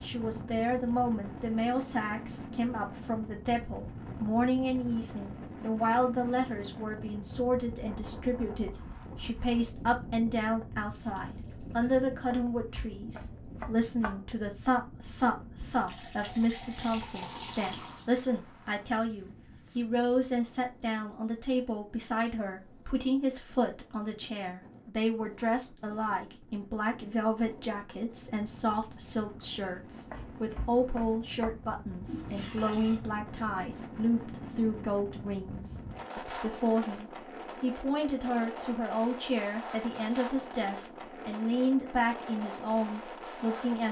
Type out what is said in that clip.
She was there the moment the mail sacks came up from the depot, morning and evening, and while the letters were being sorted and distributed, she paced up and down outside, under the cottonwood trees, listening to the thump, thump, thump of Mr. Thompson's stamp. "Listen, I tell you." He rose and sat down on the table beside her, putting his foot on the chair. They were dressed alike in black velvet jackets and soft silk shirts, with opal shirt buttons and flowing black ties looped through gold rings. Before him, he pointed her to her old chair at the end of his desk, and leaned back in his own, looking at